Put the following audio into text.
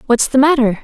What's the matter?